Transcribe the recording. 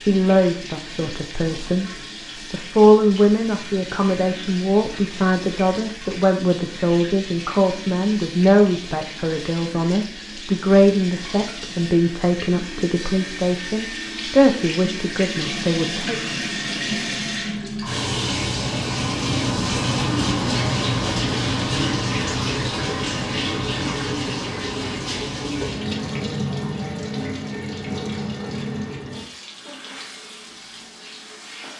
She loathed that sort of person. The fallen women off the accommodation walk beside the goddess that went with the soldiers and coarse men with no respect for a girl's honour, degrading the sex and being taken up to the police station. Gertie wished to goodness they would take them.